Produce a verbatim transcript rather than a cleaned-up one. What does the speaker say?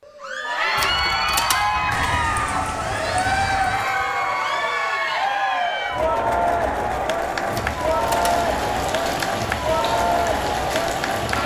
(no speech)